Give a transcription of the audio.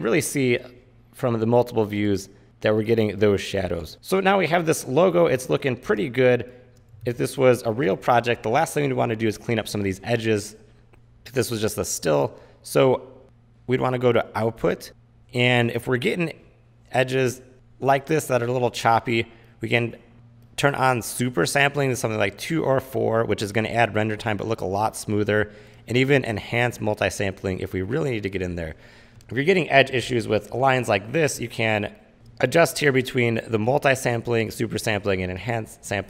really see from the multiple views that we're getting those shadows. So now we have this logo. It's looking pretty good. If this was a real project, the last thing we'd want to do is clean up some of these edges. If this was just a still, so we'd want to go to output. And if we're getting edges like this that are a little choppy, we can turn on super sampling to something like 2 or 4, which is going to add render time but look a lot smoother, and even enhance multi-sampling if we really need to get in there. If you're getting edge issues with lines like this, you can adjust here between the multi-sampling, super sampling, and enhanced sampling.